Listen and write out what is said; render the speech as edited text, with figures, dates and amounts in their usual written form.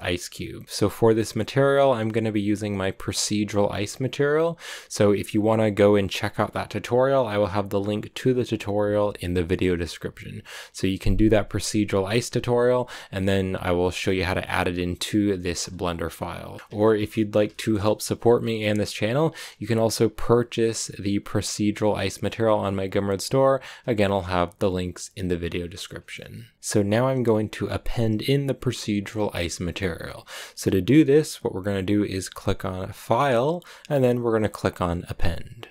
ice cube. So for this material, I'm going to be using my procedural ice material. So if you want to go and check out that tutorial, I will have the link to the tutorial in the video description. So you can do that procedural ice tutorial, and then I will show you how to add it into this Blender file. Or if you'd like to help support me and this channel, you can also purchase the procedural ice material on my Gumroad store. Again, I'll have the links in the video description. So now I'm going to append in the procedural ice material. So to do this, what we're going to do is click on File, and then we're going to click on Append.